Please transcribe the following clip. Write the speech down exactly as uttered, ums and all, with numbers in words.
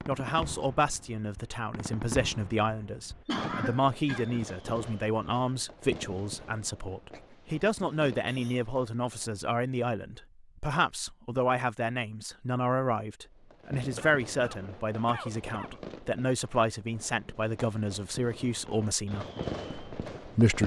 Not a house or bastion of the town is in possession of the islanders, and the Marquis de Niza tells me they want arms, victuals and support. He does not know that any Neapolitan officers are in the island. Perhaps, although I have their names, none are arrived, and it is very certain, by the Marquis's account, that no supplies have been sent by the governors of Syracuse or Messina. Mister